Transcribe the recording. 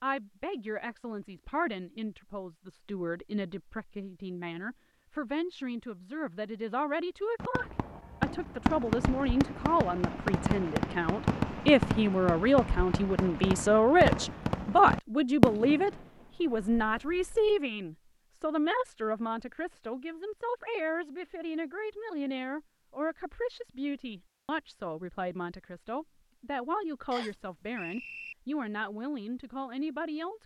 "I beg your Excellency's pardon," interposed the steward in a deprecating manner, "for venturing to observe that it is already 2 o'clock. I took the trouble this morning to call on the pretended count. If he were a real count, he wouldn't be so rich. But, would you believe it? He was not receiving. So the master of Monte Cristo gives himself airs befitting a great millionaire or a capricious beauty." "Much so," replied Monte Cristo, "that while you call yourself baron, you are not willing to call anybody else